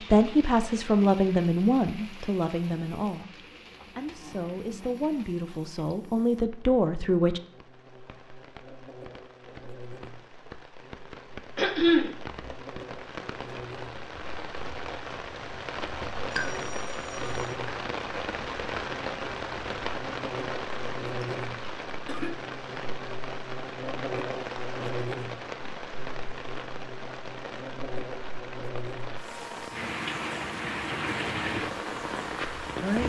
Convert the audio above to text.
Then he passes from loving them in one to loving them in all. And so is the one beautiful soul only the door through which...